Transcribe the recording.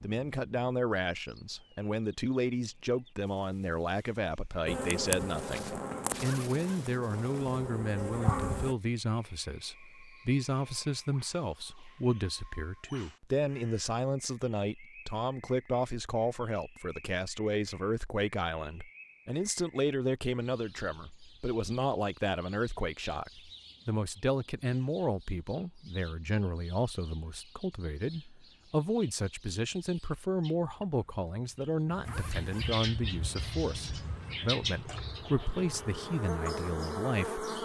The men cut down their rations, and when the two ladies joked them on their lack of appetite, they said nothing. And when there are no longer men willing to fill these offices themselves will disappear too. Then, in the silence of the night, Tom clicked off his call for help for the castaways of Earthquake Island. An instant later there came another tremor, but it was not like that of an earthquake shock. The most delicate and moral people, they are generally also the most cultivated, avoid such positions and prefer more humble callings that are not dependent on the use of force. Development replaced the heathen ideal of life